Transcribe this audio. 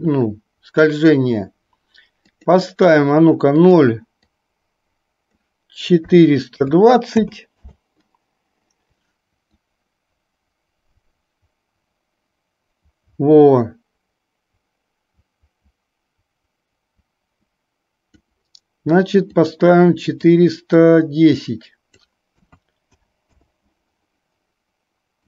скольжения. Поставим, а ну-ка, 0,420. Во. Значит, поставим 410.